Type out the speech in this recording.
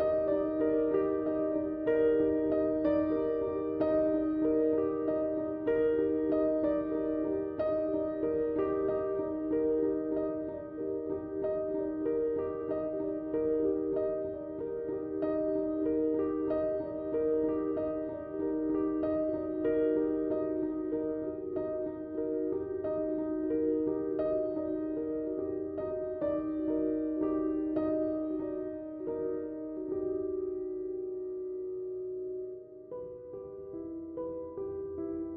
(no speech)